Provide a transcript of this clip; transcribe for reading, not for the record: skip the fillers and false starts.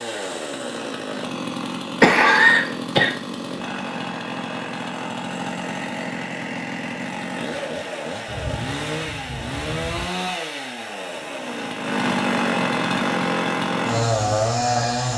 (no speech)